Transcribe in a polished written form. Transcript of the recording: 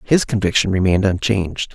his conviction remained unchanged.